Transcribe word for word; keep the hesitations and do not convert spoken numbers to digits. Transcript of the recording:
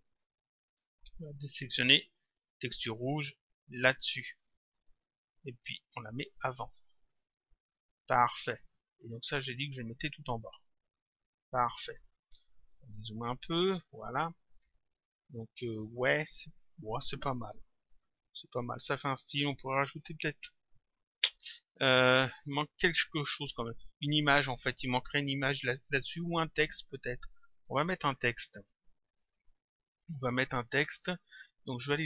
On va désélectionner texture rouge là-dessus. Et puis on la met avant. Parfait. Et donc ça, j'ai dit que je le mettais tout en bas. Parfait. On va zoomer un peu, voilà. Donc euh, ouais, c'est ouais, c'est pas mal. C'est pas mal. Ça fait un style. On pourrait rajouter peut-être. Euh, il manque quelque chose quand même. Une image en fait. Il manquerait une image là, là-dessus ou un texte peut-être. On va mettre un texte. On va mettre un texte. Donc je vais aller